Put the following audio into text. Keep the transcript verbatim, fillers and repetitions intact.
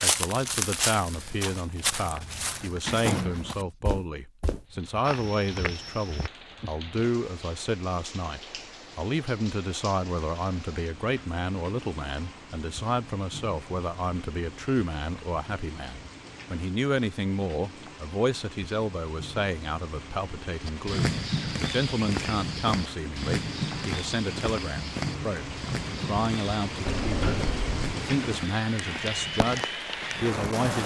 As the lights of the town appeared on his path, he was saying to himself boldly, "Since either way there is trouble, I'll do as I said last night. I'll leave heaven to decide whether I'm to be a great man or a little man, and decide for myself whether I'm to be a true man or a happy man." When he knew anything more, a voice at his elbow was saying out of a palpitating gloom, "The gentleman can't come, seemingly. He has sent a telegram." Wrote, crying aloud to the keeper, "You think this man is a just judge? He is a whited